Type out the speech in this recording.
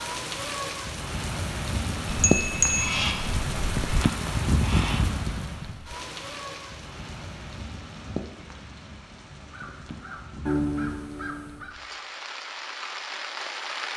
(no speech)